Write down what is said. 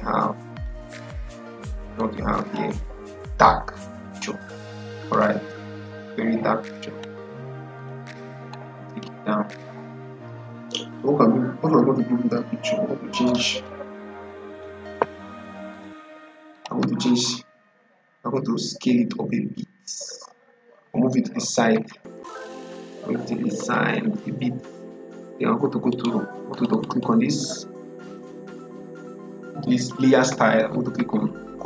have a dark picture. Alright, very dark picture. Take it down. What am I going to do with that picture? I want to change. I'm going to scale it up a bit. I'll move it to the side. A bit. Then I'm going to click on this layer style. I'm going to click on